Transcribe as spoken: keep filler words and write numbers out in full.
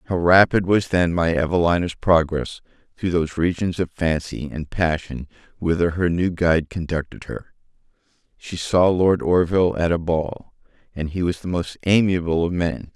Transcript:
How rapid was then my Evelina's progress through those regions of fancy and passion whither her new guide conducted her. She saw Lord Orville at a ball, and he was the most amiable of men.